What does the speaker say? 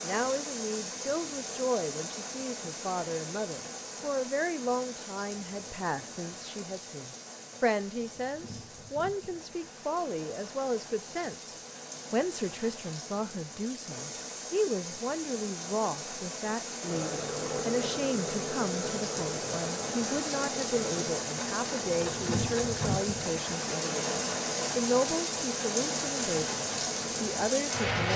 Now Irminede, filled with joy when she sees her father and mother, for a very long time had passed since she had seen them. "Friend," he says, "one can speak folly as well as good sense." When Sir Tristram saw her do so, he was wonderly wroth with that lady, and ashamed to come to the fight when he would not have been able in half a day to return the salutations of the rest. The nobles he salutes and embraces, the others he commends